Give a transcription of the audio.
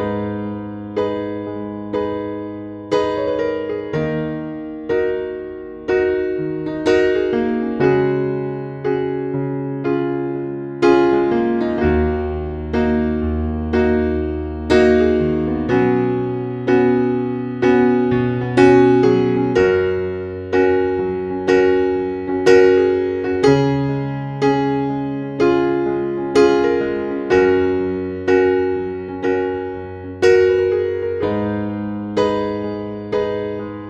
(no speech)